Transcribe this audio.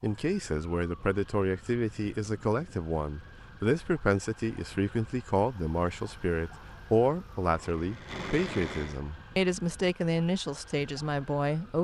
In cases where the predatory activity is a collective one, this propensity is frequently called the martial spirit, or, latterly, patriotism. Made his mistake in the initial stages, my boy.